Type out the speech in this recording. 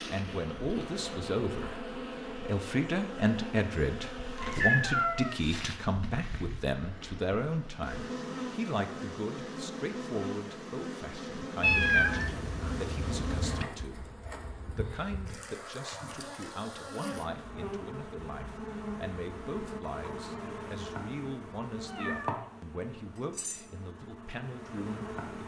And when all this was over, Elfrida and Edred wanted Dicky to come back with them to their own time. He liked the good, straightforward, old-fashioned kind of magic that he was accustomed to. The kind that just took you out of one life into another life and made both lives as real one as the other. When he woke in the little paneled room,